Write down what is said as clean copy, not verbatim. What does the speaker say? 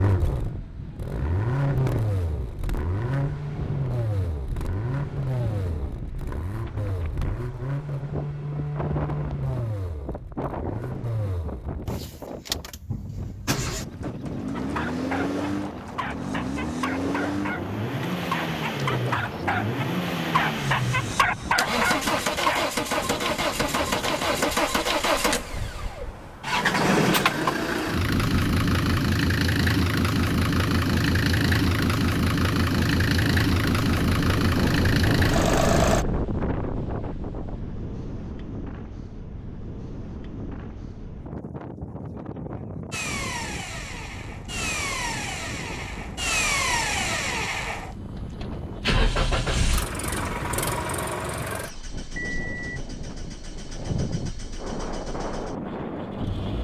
(no speech)